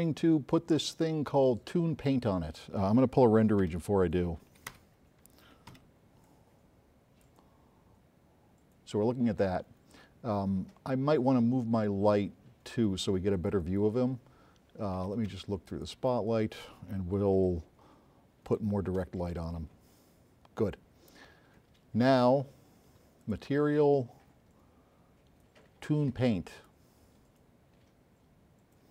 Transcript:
To put this thing called Toon Paint on it. I'm going to pull a render region before I do. So we're looking at that. I might want to move my light too so we get a better view of him. Let me just look through the spotlight and we'll put more direct light on him. Good. Now, material, Toon Paint.